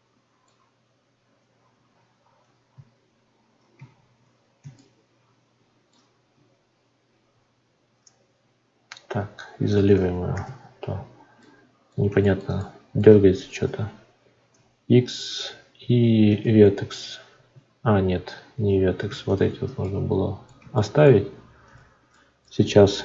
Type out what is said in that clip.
Так, изолируем его. То непонятно, дергается что-то. X и vertex. Нет, не vertex. Вот эти вот можно было оставить. Сейчас